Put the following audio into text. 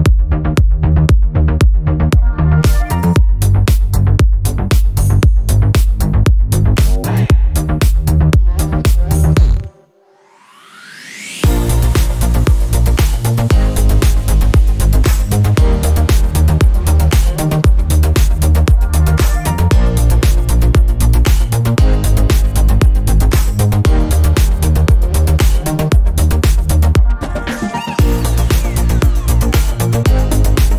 (no speech)